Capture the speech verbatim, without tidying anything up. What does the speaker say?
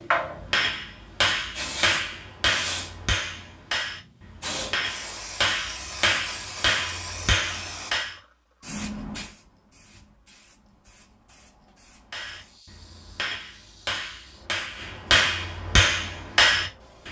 (no speech)